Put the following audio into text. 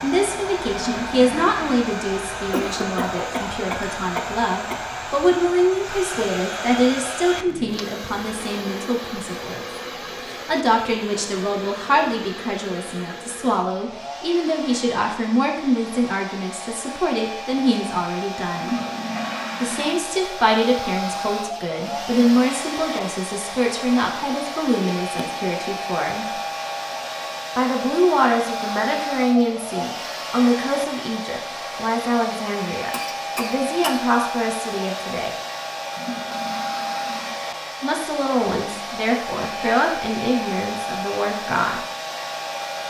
In this vindication, he has not only deduced the original of it from pure platonic love, but would willingly persuade us that it is still continued upon the same mental principles, a doctrine which the world will hardly be credulous enough to swallow, even though he should offer more convincing arguments to support it than he has already done. The same stiff-bodied appearance holds good, but in more simple dresses the skirts were not quite as voluminous as heretofore. By the blue waters of the Mediterranean Sea, on the coast of Egypt, lies Alexandria, the busy and prosperous city of today. Must the little ones, therefore, grow up in ignorance of the Word of God?